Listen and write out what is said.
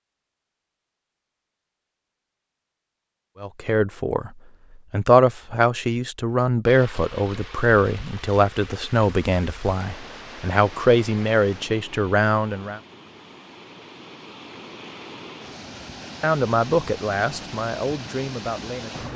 well cared for, and thought of how she used to run barefoot over the prairie until after the snow began to fly, and how Crazy Mary chased her round and round. Found my book at last, my old dream about Lena.